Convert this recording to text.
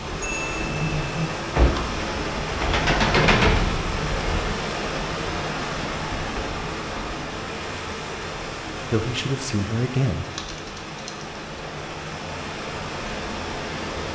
Though he should have seen her again.